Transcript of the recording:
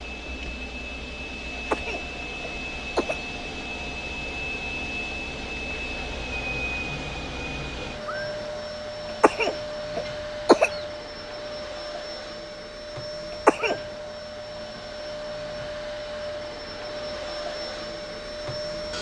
(no speech)